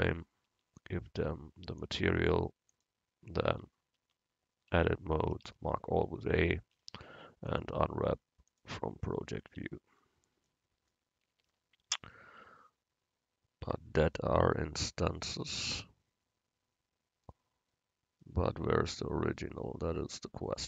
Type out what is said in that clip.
frame, give them the material, then edit mode, mark all with A, and unwrap from project view. But that are instances. But where's the original? That is the question.